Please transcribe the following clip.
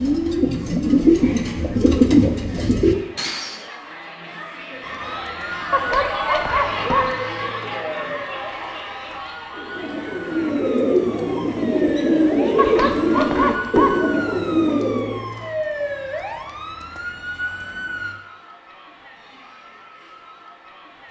(no speech)